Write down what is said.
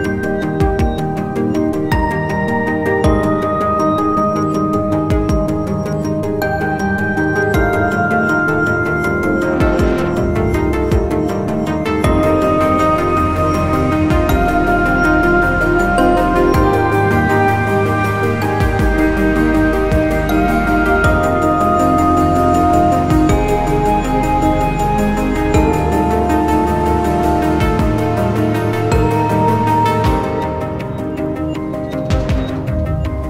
(no speech)